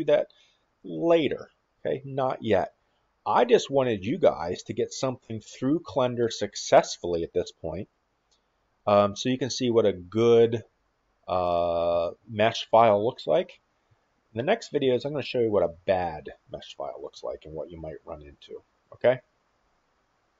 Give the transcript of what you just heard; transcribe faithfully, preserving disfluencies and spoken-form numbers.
that later, okay? Not yet. I just wanted you guys to get something through Klender successfully at this point, um, so you can see what a good uh, mesh file looks like. In the next videos, I'm going to show you what a bad mesh file looks like and what you might run into, okay?